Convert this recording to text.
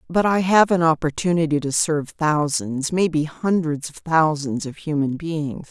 But I have an opportunity to serve thousands, maybe hundreds of thousands of human beings.